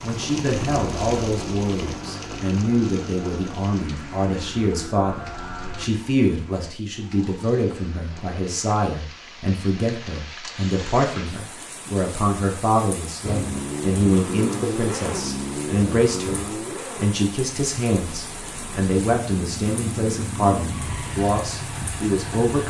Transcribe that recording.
When she beheld all those warriors, and knew that they were the army of Ardashir's father, she feared lest he should be diverted from her by his sire, and forget her, and depart from her, whereupon her father was slain. Then he went in to the princess, and embraced her, and she kissed his hands, and they wept in the standing place of Parvati, whilst he was overcome